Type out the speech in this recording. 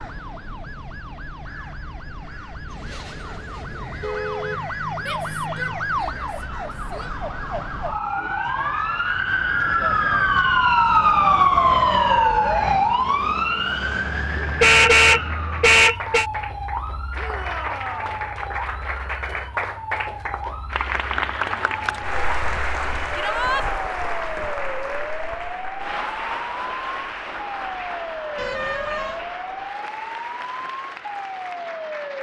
(no speech)